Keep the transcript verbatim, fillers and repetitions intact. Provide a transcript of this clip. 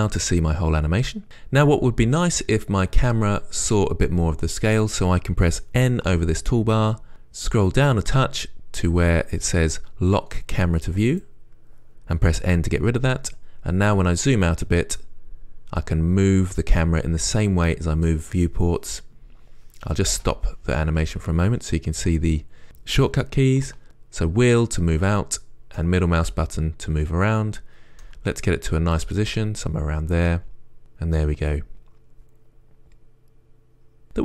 to see my whole animation. Now what would be nice if my camera saw a bit more of the scale, so I can press N over this toolbar, scroll down a touch to where it says lock camera to view, and press N to get rid of that. And now when I zoom out a bit, I can move the camera in the same way as I move viewports. I'll just stop the animation for a moment so you can see the shortcut keys. So wheel to move out and middle mouse button to move around. Let's get it to a nice position, somewhere around there, and there we go.